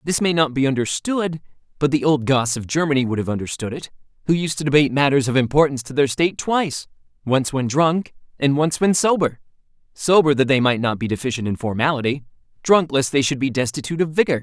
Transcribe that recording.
This may not be understood, but the old Goths of Germany would have understood it, who used to debate matters of importance to their state twice, once when drunk and once when sober. Sober that they might not be deficient in formality, drunk lest they should be destitute of vigor.